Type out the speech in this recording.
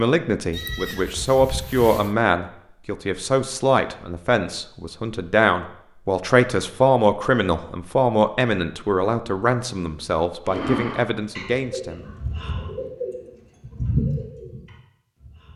Malignity with which so obscure a man, guilty of so slight an offence, was hunted down, while traitors far more criminal and far more eminent were allowed to ransom themselves by giving evidence against him.